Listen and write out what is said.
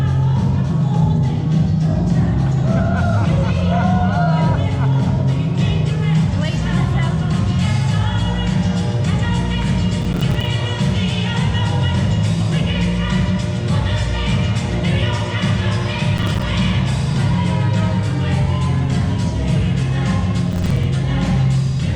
(no speech)